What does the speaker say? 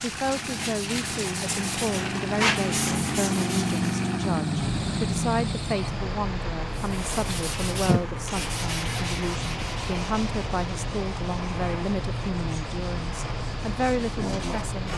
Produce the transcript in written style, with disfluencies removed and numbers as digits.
He felt as though we too had been called to the very gates of infernal regions to judge, to decide the fate of a wanderer coming suddenly from a world of sunshine and illusion, being hunted by his thought along the very limit of human endurance, and very little more pressing